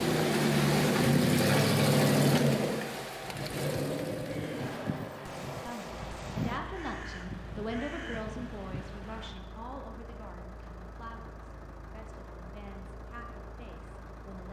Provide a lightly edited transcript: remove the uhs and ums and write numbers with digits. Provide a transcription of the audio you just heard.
After luncheon, the Wendover girls and boys were rushing all over the garden, cutting flowers. Vegetables, Ben's happy face when the